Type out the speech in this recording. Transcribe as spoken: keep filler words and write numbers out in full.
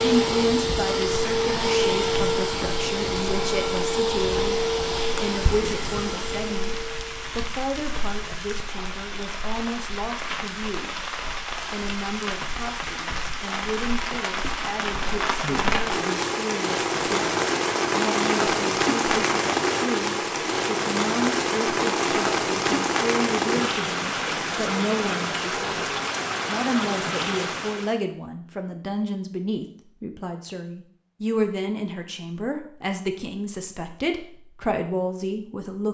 influenced by the circular shape of the structure in which it was situated, and of which it formed a segment, the farther part of this chamber was almost lost to view, and a number of crossbeams and wooden pillars added to its slender and mysterious appearance. Yet in a few places of the room its enormous lifted scarp became clearly revealed to them, but no one was beside it. "Not unless it be a four-legged one from the dungeons beneath," replied Surrey. "You were then in her chamber, as the king suspected?" cried Wolsey, with a look